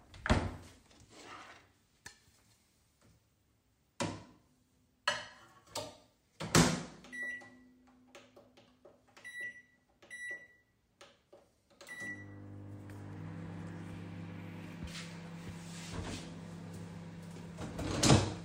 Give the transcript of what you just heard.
(no speech)